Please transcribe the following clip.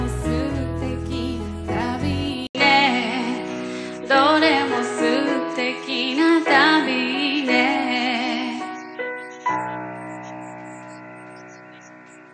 (no speech)